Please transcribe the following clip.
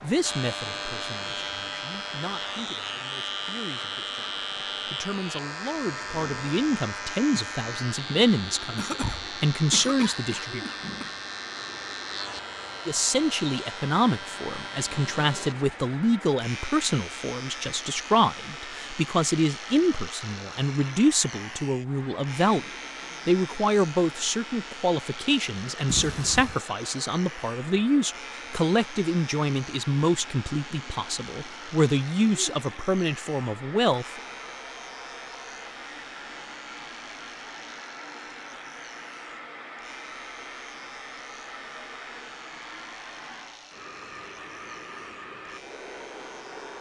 This method of personal distribution, not hinted at in most theories of distribution, determines a large part of the income of tens of thousands of men in this country, and concerns the distribution. The essentially economic form, as contrasted with the legal and personal forms just described, because it is impersonal and reducible to a rule of value. They require both certain qualifications and certain sacrifices on the part of the user. Collective enjoyment is most completely possible where the use of a permanent form of wealth